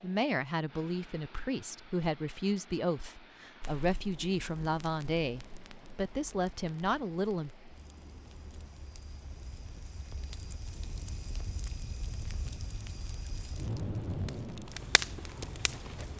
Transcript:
The mayor had a belief in a priest who had refused the oath, a refugee from La Vendée, but this left him not a little